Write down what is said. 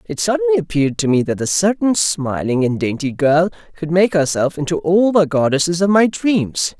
It suddenly appeared to me that a certain smiling and dainty girl could make herself into all the goddesses of my dreams.